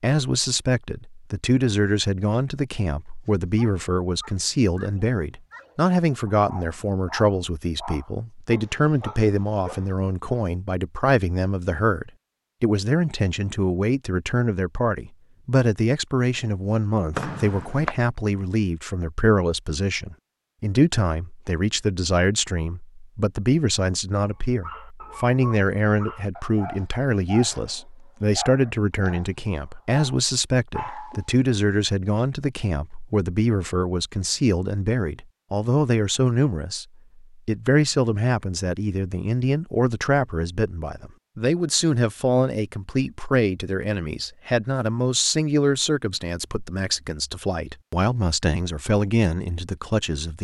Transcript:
As was suspected, the two deserters had gone to the camp where the beaver fur was concealed and buried. Not having forgotten their former troubles with these people, they determined to pay them off in their own coin by depriving them of the herd. It was their intention to await the return of their party, but at the expiration of 1 month, they were quite happily relieved from their perilous position. In due time, they reached the desired stream, but the beaver signs did not appear. Finding their errand had proved entirely useless, they started to return into camp. As was suspected, the two deserters had gone to the camp where the beaver fur was concealed and buried. Although they are so numerous, it very seldom happens that either the Indian or the trapper is bitten by them. They would soon have fallen a complete prey to their enemies had not a most singular circumstance put the Mexicans to flight. Wild mustangs are fell again into the clutches of the